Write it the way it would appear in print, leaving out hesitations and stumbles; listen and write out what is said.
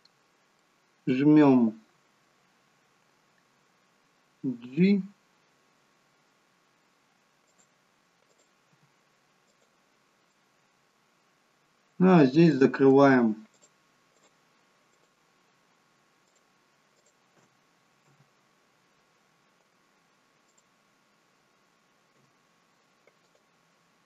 жмем G, а здесь закрываем.